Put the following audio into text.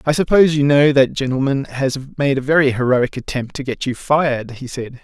"I suppose you know that gentleman has made a very heroic attempt to get you fired," he said.